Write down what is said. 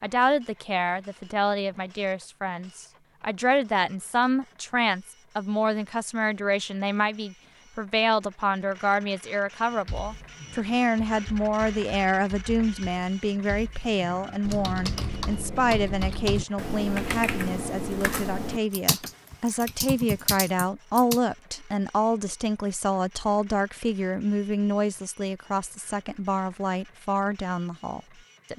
I doubted the care, the fidelity of my dearest friends. I dreaded that in some trance of more than customary duration they might be prevailed upon to regard me as irrecoverable. Treherne had more the air of a doomed man, being very pale and worn, in spite of an occasional gleam of happiness as he looked at Octavia. As Octavia cried out, all looked, and all distinctly saw a tall, dark figure moving noiselessly across the second bar of light far down the hall.